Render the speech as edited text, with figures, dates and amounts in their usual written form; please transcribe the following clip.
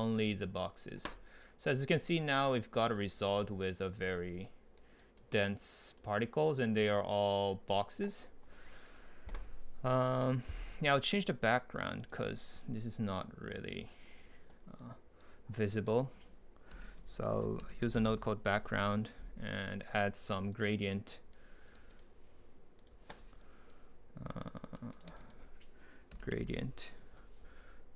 only the boxes. So as you can see now, we've got a result with a very dense particles, and they are all boxes. Yeah, I'll change the background because this is not really visible. So I'll use a node called background and add some gradient.